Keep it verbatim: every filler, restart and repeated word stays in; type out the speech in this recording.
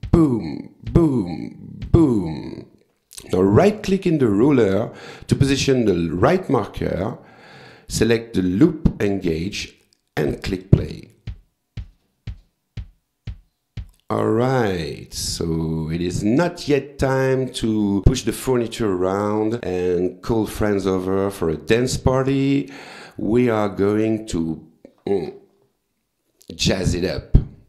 boom, boom, boom. Now right-click in the ruler to position the right marker, select the loop engage, and click play. Alright, so it is not yet time to push the furniture around and call friends over for a dance party. We are going to mm, jazz it up.